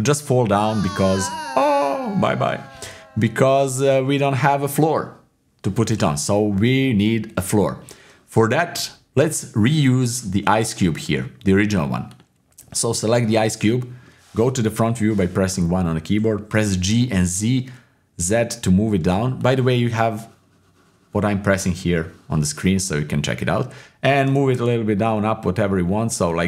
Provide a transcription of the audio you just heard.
just fall down because, oh, bye-bye, because we don't have a floor to put it on. So we need a floor. For that, let's reuse the ice cube here, the original one. So select the ice cube, go to the front view by pressing 1 on the keyboard, press G and Z to move it down. By the way, you have what I'm pressing here on the screen, so you can check it out, and move it a little bit down, up, whatever you want. So like